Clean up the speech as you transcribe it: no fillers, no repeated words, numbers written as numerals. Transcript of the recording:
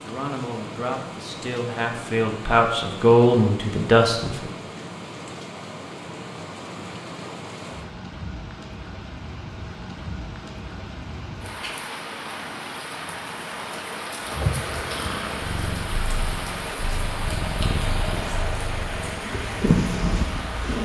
Geronimo dropped the still half-filled pouch of gold into the dust of it.